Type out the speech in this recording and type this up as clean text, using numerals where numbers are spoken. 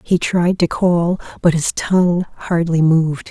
He tried to call, but his tongue hardly moved.